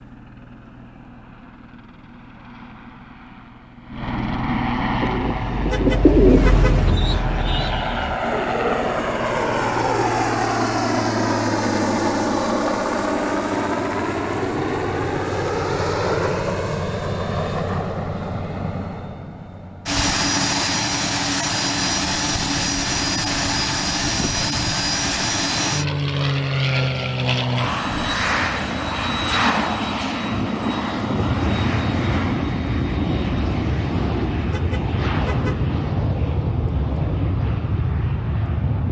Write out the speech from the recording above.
(no speech)